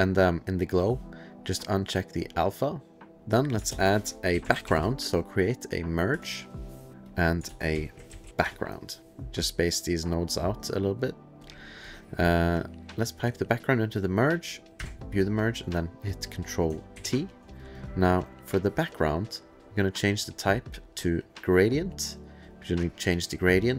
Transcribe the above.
And in the glow, just uncheck the alpha. Then let's add a background. So create a merge and a background. Just space these nodes out a little bit. Let's pipe the background into the merge, view the merge, and then hit Control T. Now for the background, I'm going to change the type to gradient. We're going to change the gradient